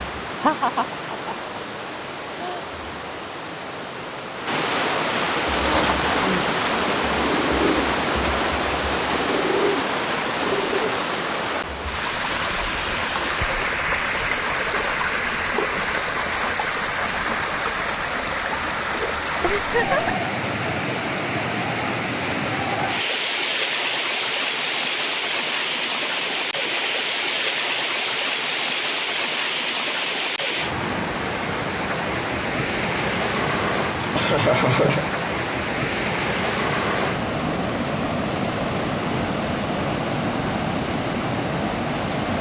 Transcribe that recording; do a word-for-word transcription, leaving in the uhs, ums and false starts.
(no speech)